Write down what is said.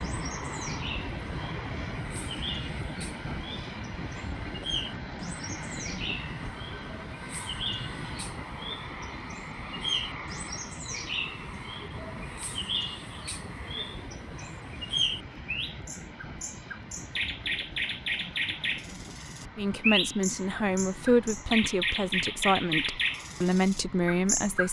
Commencement and home were filled with plenty of pleasant excitement, and lamented Miriam as they